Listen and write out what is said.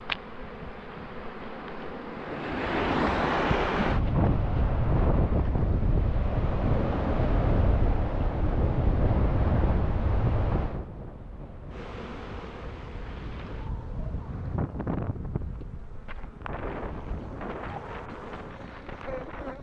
(no speech)